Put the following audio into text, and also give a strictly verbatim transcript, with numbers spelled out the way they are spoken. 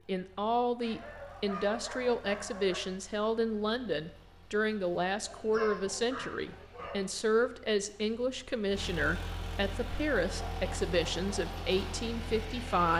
in all the industrial exhibitions held in London during the last quarter of a century, and served as English commissioner at the Paris exhibitions of eighteen fifty-five